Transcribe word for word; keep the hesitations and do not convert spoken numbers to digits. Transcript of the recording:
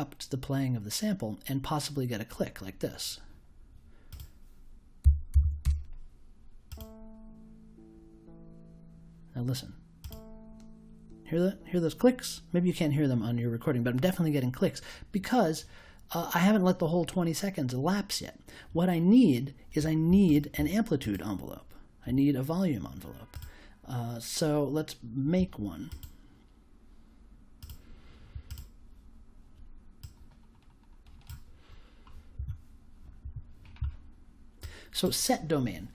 interrupt the playing of the sample and possibly get a click like this. Now listen. Hear that? Hear those clicks? Maybe you can't hear them on your recording, but I'm definitely getting clicks because uh, I haven't let the whole twenty seconds elapse yet. What I need is I need an amplitude envelope. I need a volume envelope. Uh, so let's make one. So set domain.